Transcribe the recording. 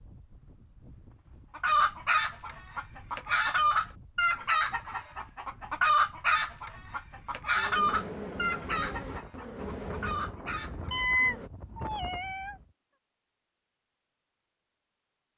(no speech)